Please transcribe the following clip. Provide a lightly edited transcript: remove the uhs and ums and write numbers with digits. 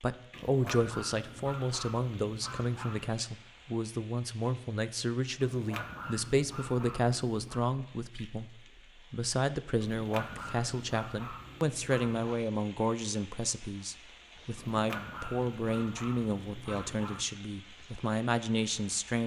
But, oh joyful sight, foremost among those coming from the castle was the once mournful knight Sir Richard of the Lee. The space before the castle was thronged with people. Beside the prisoner walked the castle chaplain. I went threading my way among gorges and precipices, with my poor brain dreaming of what the alternative should be, with my imagination strained